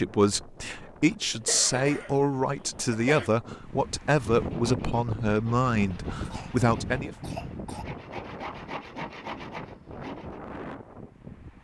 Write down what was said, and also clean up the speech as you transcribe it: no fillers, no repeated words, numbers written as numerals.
It was, each should say or write to the other whatever was upon her mind, without any...